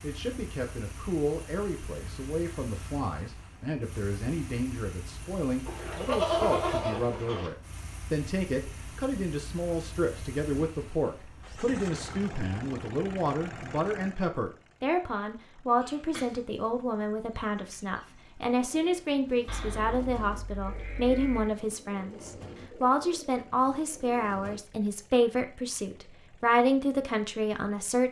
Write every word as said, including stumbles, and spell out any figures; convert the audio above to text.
It should be kept in a cool, airy place away from the flies, and if there is any danger of it spoiling, a little salt should be rubbed over it. Then take it, cut it into small strips together with the pork. Put it in a stew pan with a little water, butter, and pepper. Thereupon, Walter presented the old woman with a pound of snuff, and as soon as Green Breeks was out of the hospital, made him one of his friends. Walter spent all his spare hours in his favorite pursuit, riding through the country on a search